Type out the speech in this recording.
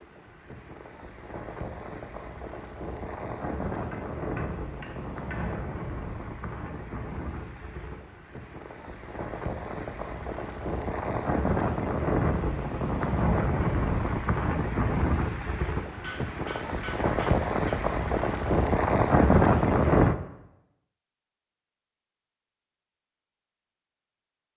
(no speech)